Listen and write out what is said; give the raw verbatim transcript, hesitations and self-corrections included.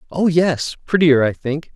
Oh, yes, prettier, I think.